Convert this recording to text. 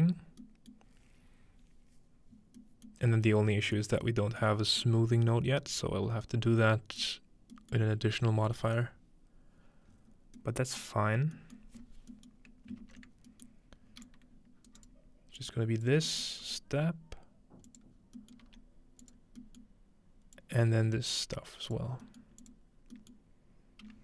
And then the only issue is that we don't have a smoothing node yet, so I'll have to do that with an additional modifier. But that's fine. Just going to be this step. And then this stuff as well.